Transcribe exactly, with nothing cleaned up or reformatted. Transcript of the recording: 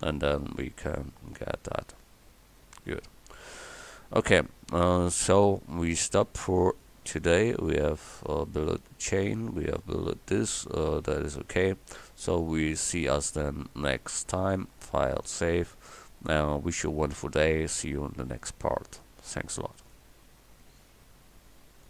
and then we can get that. Good. Okay, uh, so we stop for today. We have uh, built a chain, we have built this, uh, that is okay. So we see us then next time. File save. Now, uh, wish you a wonderful day. See you in the next part. Thanks a lot.